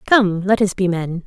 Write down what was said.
Come, let us be men.